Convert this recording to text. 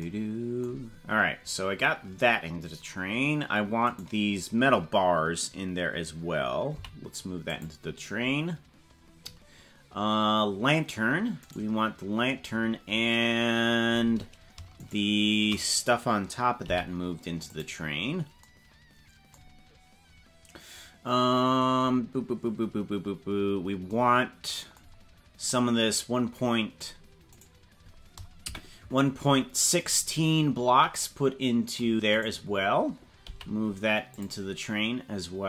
Alright, so I got that into the train. I want these metal bars in there as well. Let's move that into the train. Lantern. We want the lantern and the stuff on top of that moved into the train. Boop, boop, boop, boop, boop, boop, boop, boop. We want some of this 1.16 blocks put into there as well. Move that into the train as well.